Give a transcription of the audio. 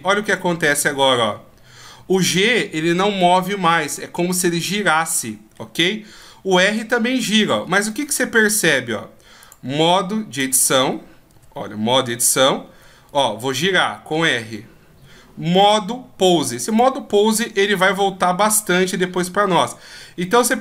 Olha o que acontece agora, ó. O G, ele não move mais, é como se ele girasse, ok? O R também gira, ó. Mas o que você percebe, ó? Modo de edição, olha, modo de edição, ó, vou girar com R. Modo pose, esse modo pose ele vai voltar bastante depois para nós. Então você